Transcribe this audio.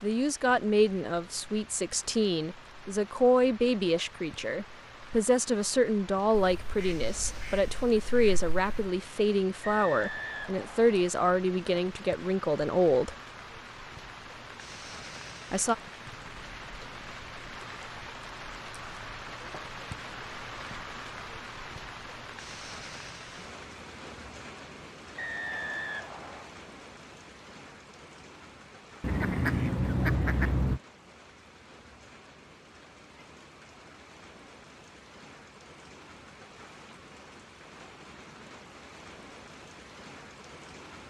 The Yozgat maiden of Sweet 16 is a coy, babyish creature, possessed of a certain doll-like prettiness, but at 23 is a rapidly fading flower, and at 30 is already beginning to get wrinkled and old. I saw